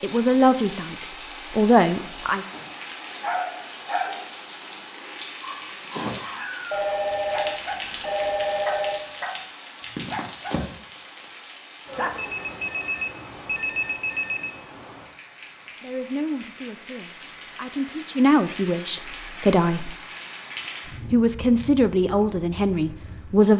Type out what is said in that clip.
It was a lovely sight, although There is no one to see us here. I can teach you now if you wish, said I, who was considerably older than Henry, was a